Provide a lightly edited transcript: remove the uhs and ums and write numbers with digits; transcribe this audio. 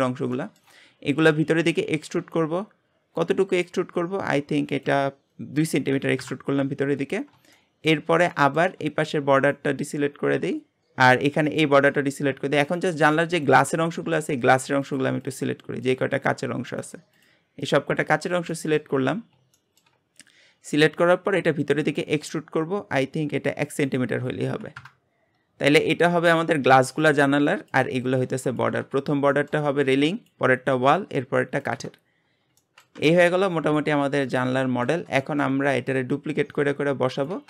অংশগুলো এগুলা ভিতরে দিকে এক্সট্রুড করব কতটুকু এক্সট্রুড করব আই থিঙ্ক এটা 2 সেন্টিমিটার এক্সট্রুড করলাম ভিতরের দিকে এরপরে আবার এই পাশের বর্ডারটা ডিসিলেক্ট করে দেই আর এখানে এই বর্ডারটা ডিসিলেক্ট করে দিই এখন জাস্ট জানলার যে গ্লাসের অংশগুলো আছে এই গ্লাসের অংশগুলো আমি একটু সিলেক্ট করি যে কয়টা কাচের অংশ আছে এই সব কয়টা কাচের অংশ সিলেক্ট করলাম সিলেক্ট করার পর এটা ভিতরের দিকে এক্সট্রুড করব আই থিঙ্ক এটা 1 সেন্টিমিটার হলেই হবে তাইলে এটা হবে আমাদের গ্লাসগুলো জানালার আর এগুলো হইতেছে বর্ডার প্রথম বর্ডারটা হবে রেলিং পরেরটা ওয়াল এরপরেরটা কাঠের এই হয়ে গেল মোটামুটি আমাদের জানলার মডেল এখন আমরা এটারে ডুপ্লিকেট করে করে বসাবো